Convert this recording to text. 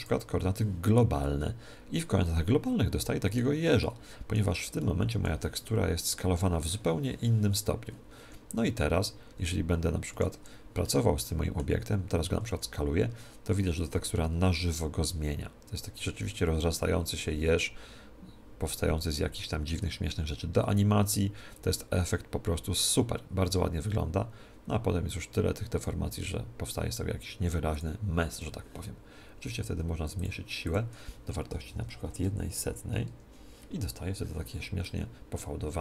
przykład koordynaty globalne i w koordynatach globalnych dostaję takiego jeża, ponieważ w tym momencie moja tekstura jest skalowana w zupełnie innym stopniu. No i teraz, jeżeli będę na przykład pracował z tym moim obiektem, teraz go na przykład skaluję, to widzę, że ta tekstura na żywo go zmienia. To jest taki rzeczywiście rozrastający się jeż, powstający z jakichś tam dziwnych, śmiesznych rzeczy. Do animacji to jest efekt po prostu super, bardzo ładnie wygląda, no a potem jest już tyle tych deformacji, że powstaje sobie jakiś niewyraźny mes, że tak powiem. Oczywiście wtedy można zmniejszyć siłę do wartości na przykład 1/100 i dostaje sobie takie śmiesznie pofałdowane